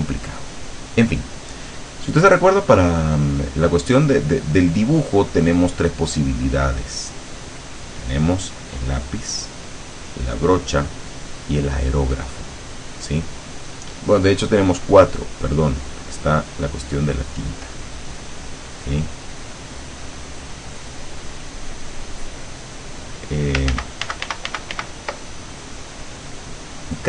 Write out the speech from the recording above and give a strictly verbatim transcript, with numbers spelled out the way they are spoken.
complicado. En fin, si usted se recuerda, para la cuestión de, de, del dibujo tenemos tres posibilidades. Tenemos el lápiz, la brocha y el aerógrafo, ¿sí? Bueno, de hecho tenemos cuatro, perdón. Está la cuestión de la tinta, ¿sí? Eh,